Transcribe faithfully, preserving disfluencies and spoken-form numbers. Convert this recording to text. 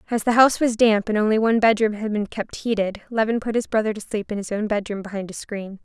As the house was damp and only one bedroom had been kept heated, Levin put his brother to sleep in his own bedroom behind a screen.